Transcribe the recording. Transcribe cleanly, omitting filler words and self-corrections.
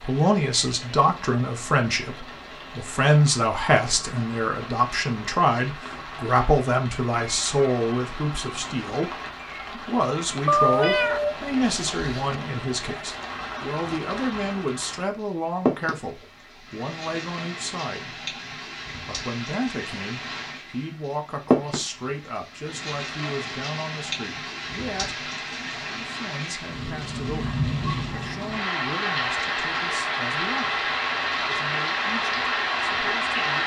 Polonius's doctrine of friendship, the friends thou hast in their adoption tried, grapple them to thy soul with hoops of steel, was, we trow, a necessary one in his case. While the other men would straddle along careful, one leg on each side. But when Dante came, he'd walk across straight up, just like he was down on the street. Yet, the friends had passed it over, showing their willingness to take us as we are, as they were each supposed to be